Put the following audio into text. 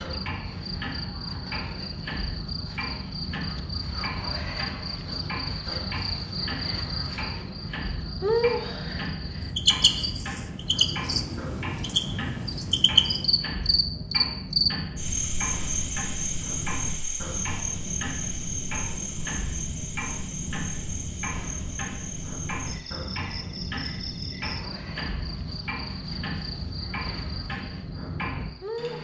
(no speech)